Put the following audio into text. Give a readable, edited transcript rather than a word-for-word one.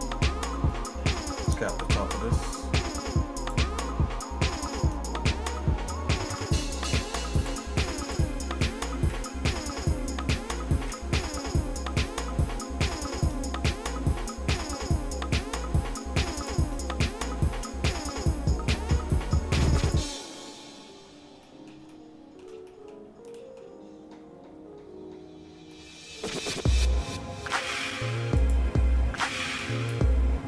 Cap the top of this.